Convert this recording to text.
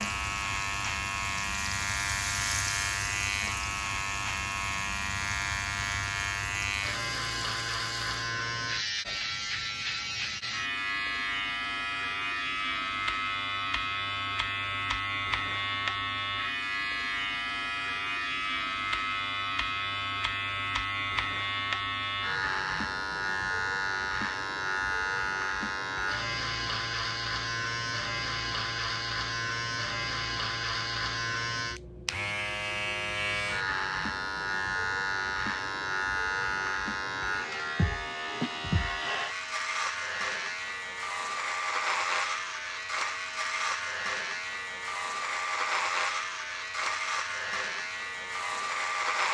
(no speech)